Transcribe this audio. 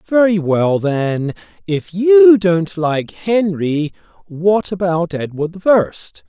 Very well then, if you don't like Henry, what about Edward I?